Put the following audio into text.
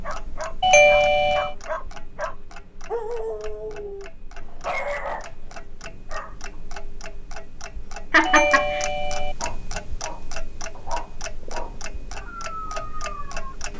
(no speech)